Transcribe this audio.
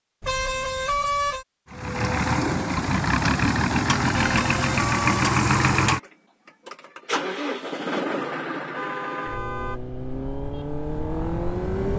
(no speech)